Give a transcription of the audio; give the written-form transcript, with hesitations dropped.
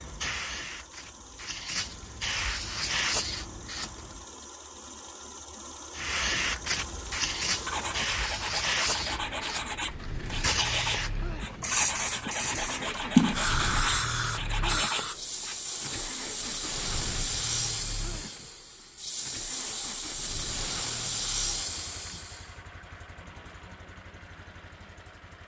(no speech)